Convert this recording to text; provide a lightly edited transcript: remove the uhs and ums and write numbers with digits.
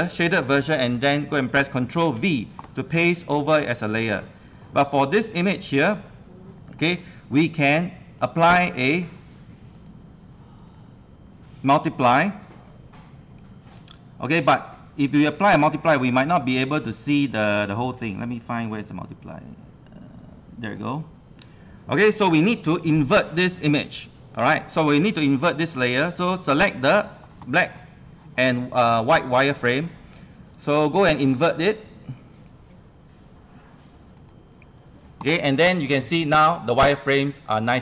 shaded version and then go and press Ctrl V to paste over as a layer. But for this image here, okay, we can apply a multiply. Okay, but if we apply a multiply, we might not be able to see the whole thing. Let me find where's the multiply. There you go. Okay, so we need to invert this image. All right, so we need to invert this layer. So select the black and white wireframe. So go and invert it. Okay, and then you can see now the wireframes are nice.